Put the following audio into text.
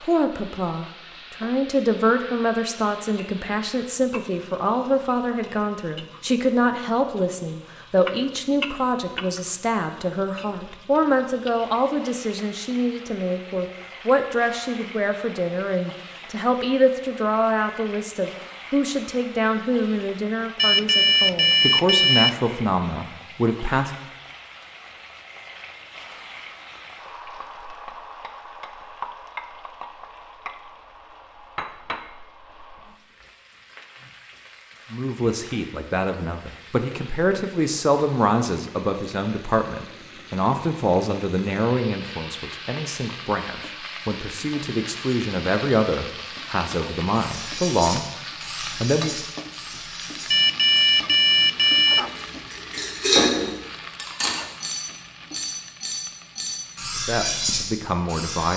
Poor papa! Trying to divert her mother's thoughts into compassionate sympathy for all her father had gone through, she could not help listening, though each new project was a stab to her heart. 4 months ago all the decisions she needed to make were what dress she would wear for dinner, and to help Edith to draw out the list of who should take down whom in the dinner parties at home. The course of natural phenomena would have passed. Moveless heat like that of an oven, but he comparatively seldom rises above his own department, and often falls under the narrowing influence which any single branch, when pursued to the exclusion of every other, has over the mind. So long, and then the depths have become more divided.